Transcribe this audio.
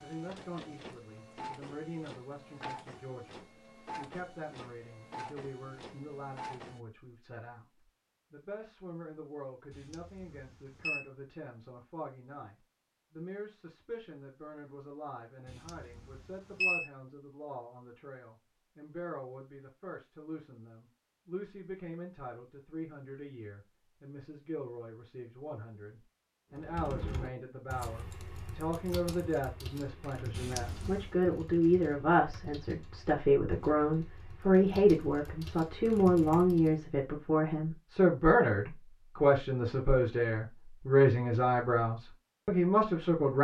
Having thus gone eastwardly to the meridian of the western coast of Georgia, we kept that meridian until we were in the latitude from which we set out. The best swimmer in the world could do nothing against the current of the Thames on a foggy night. The mere suspicion that Bernard was alive and in hiding would set the bloodhounds of the law on the trail, and Beryl would be the first to loosen them. Lucy became entitled to $300 a year, and Mrs. Gilroy received $100, and Alice remained at the Bower, talking over the death of Miss Plantagenet. Much good it will do either of us, answered Stuffy with a groan, for he hated work and saw 2 more long years of it before him. Sir Bernard? Questioned the supposed heir, raising his eyebrows. He must have circled